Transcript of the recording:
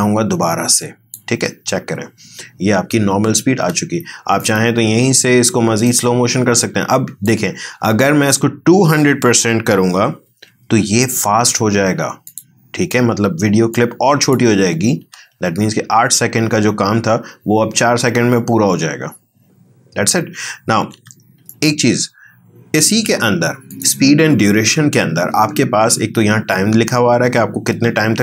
आऊँगा दोबारा से, ठीक है। चेक करें, ये आपकी नॉर्मल स्पीड आ चुकी। आप चाहें तो यहीं से इसको मज़ीद स्लो मोशन कर सकते हैं। अब देखें, अगर मैं इसको 200% करूँगा तो ये फास्ट हो जाएगा, ठीक है, मतलब वीडियो क्लिप और छोटी हो जाएगी। दैट मीन्स कि 8 सेकंड का जो काम था वो अब 4 सेकंड में पूरा हो जाएगा। That's it. नाउ एक चीज़, इसी के अंदर स्पीड एंड ड्यूरेशन के अंदर आपके पास एक तो यहाँ टाइम लिखा हुआ आ रहा है कि आपको कितने टाइम तक